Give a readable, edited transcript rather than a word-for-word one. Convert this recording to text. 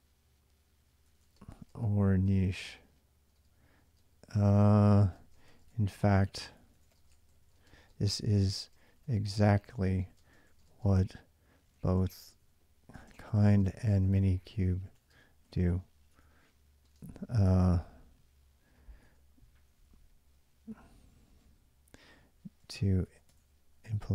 or niche. In fact, this is exactly what both kind and Minikube do. To implement